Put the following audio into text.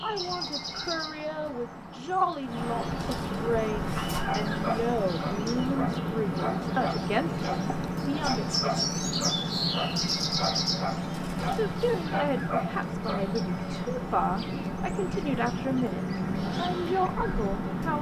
I want a career with jolly lots of brains and no humans breeders. That's against us. Beyond expectation. So feeling I had perhaps gone a little too far, I continued after a minute. And your uncle, how